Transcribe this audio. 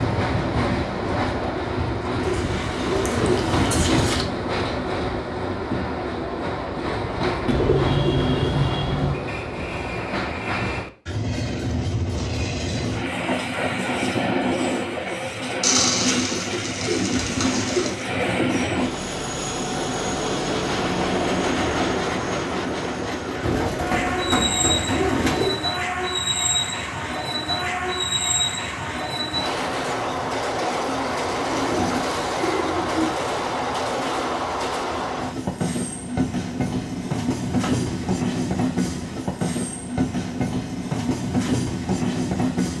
(no speech)